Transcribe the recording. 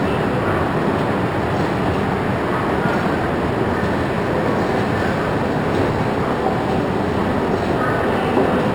(no speech)